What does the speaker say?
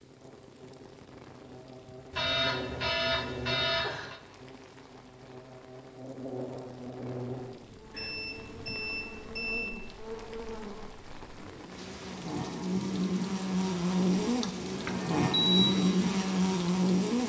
(no speech)